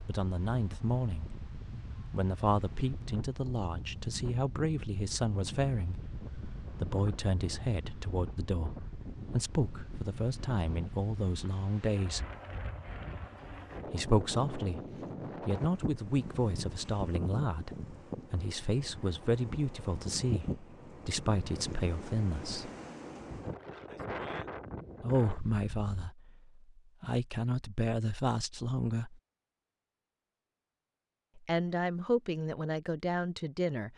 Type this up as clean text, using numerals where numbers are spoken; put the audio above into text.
But on the 9th morning, when the father peeped into the lodge to see how bravely his son was faring, the boy turned his head toward the door and spoke for the first time in all those long days. He spoke softly, yet not with the weak voice of a starveling lad, and his face was very beautiful to see, despite its pale thinness. "Oh, my father, I cannot bear the fast longer. And I'm hoping that when I go down to dinner,